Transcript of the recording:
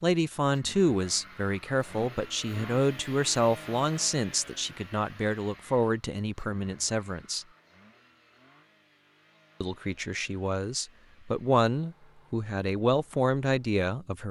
Lady Fawn, too, was very careful, but she had owed to herself long since that she could not bear to look forward to any permanent severance. Little creature she was, but one who had a well-formed idea of her